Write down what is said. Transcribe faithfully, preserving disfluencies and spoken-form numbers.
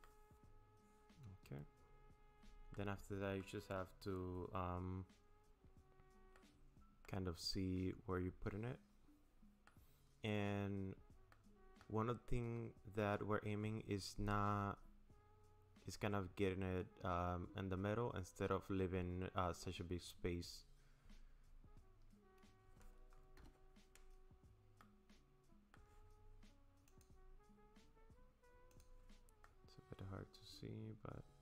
Okay. Then after that, you just have to um, kind of see where you're putting it. And one of the things that we're aiming is not, is kind of getting it um, in the middle instead of leaving uh, such a big space. It's a bit hard to see, but